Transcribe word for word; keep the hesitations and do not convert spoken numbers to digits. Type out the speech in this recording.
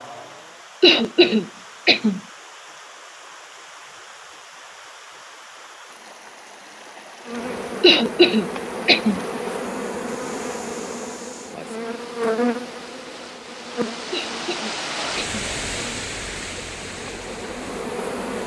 (no speech)